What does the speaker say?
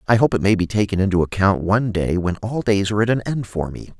I hope it may be taken into account one day when all days are at an end for me.